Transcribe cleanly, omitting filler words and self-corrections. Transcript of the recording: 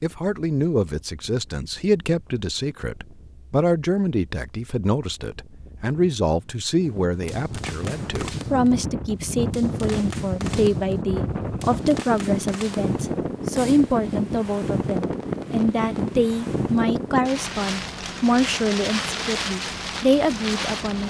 If Hartley knew of its existence, he had kept it a secret, but our German detective had noticed it and resolved to see where the aperture led to. Promise to keep Satan fully informed day by day of the progress of events so important to both of them, and that they might correspond more surely and secretly. They agreed upon a